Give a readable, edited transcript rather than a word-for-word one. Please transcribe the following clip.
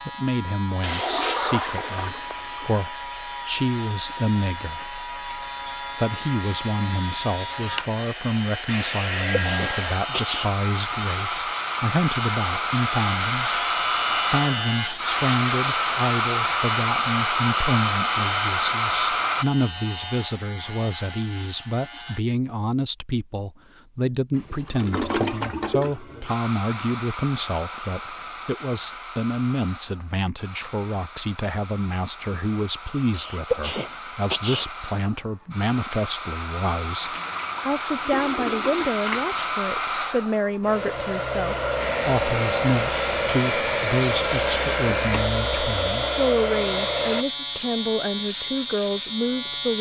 It made him wince secretly, for she was a nigger. That he was one himself was far from reconciling him to that despised race. I hunted about and found them stranded, idle, forgotten, and permanently useless. None of these visitors was at ease, but, being honest people, they didn't pretend to be. So Tom argued with himself that it was an immense advantage for Roxy to have a master who was pleased with her, as this planter manifestly was. "I'll sit down by the window and watch for it," said Mary Margaret to herself. Off his note to those extraordinary terms. So arranged, and Mrs. Campbell and her 2 girls moved to the